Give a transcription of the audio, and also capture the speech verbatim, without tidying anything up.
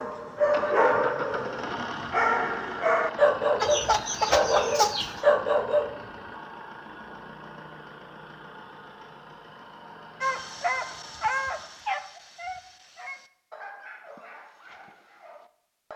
(no speech)